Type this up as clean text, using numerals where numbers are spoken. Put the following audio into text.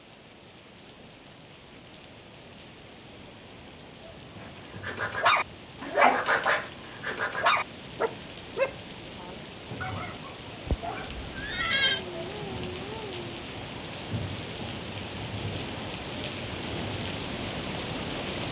(no speech)